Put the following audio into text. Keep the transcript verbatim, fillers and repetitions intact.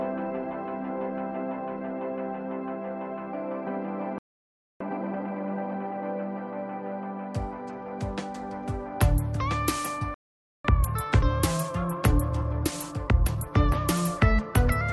(no speech)